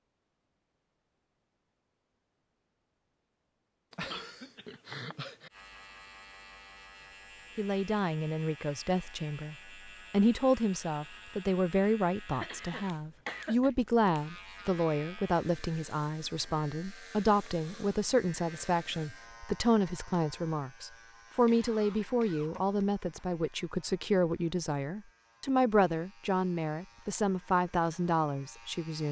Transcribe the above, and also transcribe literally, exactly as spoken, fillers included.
He lay dying in Enrico's death chamber, and he told himself that they were very right thoughts to have. "You would be glad," the lawyer, without lifting his eyes, responded, adopting, with a certain satisfaction, the tone of his client's remarks, "for me to lay before you all the methods by which you could secure what you desire?" "To my brother, John Merrick, the sum of five thousand dollars, she resumed.